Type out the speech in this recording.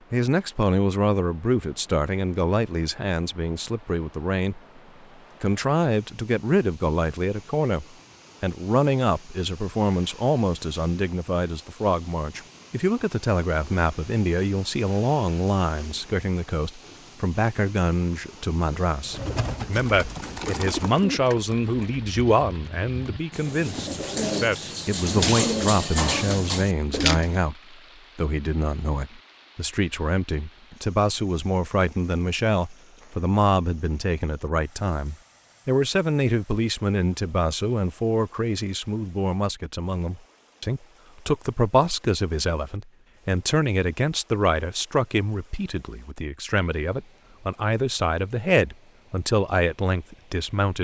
His next pony was rather a brute at starting, and Golightly's hands, being slippery with the rain, contrived to get rid of Golightly at a corner, and running up is a performance almost as undignified as the Frog March. If you look at the telegraph map of India, you'll see a long line skirting the coast from Bakirganj to Madras. Remember, it is Munchausen who leads you on, and be convinced of success. It was the white drop in Michel's veins dying out, though he did not know it. The streets were empty. Tibasu was more frightened than Michel, for the mob had been taken at the right time. There were 7 native policemen in Tibasu, and 4 crazy smoothbore muskets among them. Singh took the proboscis of his elephant, and turning it against the rider, struck him repeatedly with the extremity of it on either side of the head, until I at length dismounted